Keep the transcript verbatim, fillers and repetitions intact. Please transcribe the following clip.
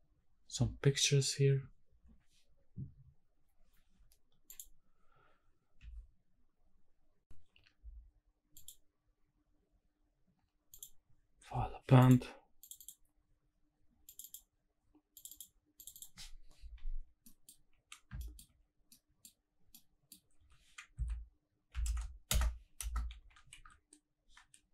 some pictures here. File append.